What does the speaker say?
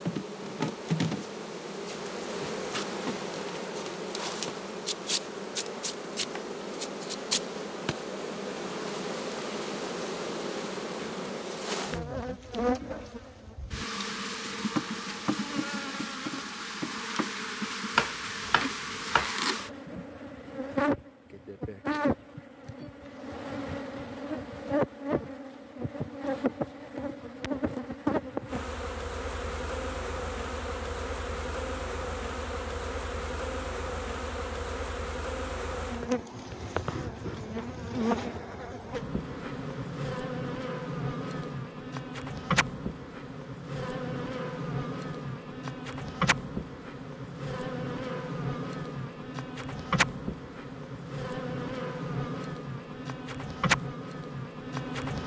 (no speech)